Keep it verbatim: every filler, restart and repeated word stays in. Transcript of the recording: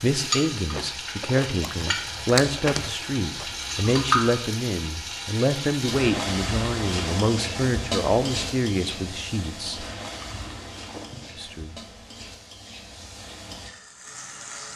Miss Agnes, the caretaker, glanced up the street, and then she let them in, and left them to wait in the drawing room amongst furniture all mysterious with sheets.